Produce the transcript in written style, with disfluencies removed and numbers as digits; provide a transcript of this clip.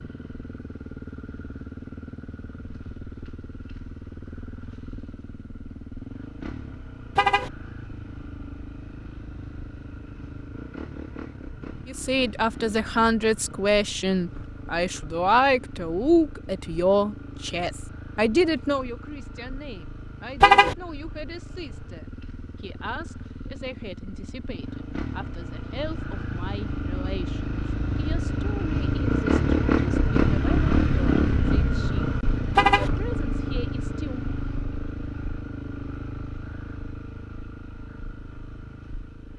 He said after the 100th question, I should like to look at your chest. I didn't know your Christian name. I didn't know you had a sister, he asked as I had anticipated, after the health of my relations. Your story is the strangest we have ever heard, said she. Your presence here is still...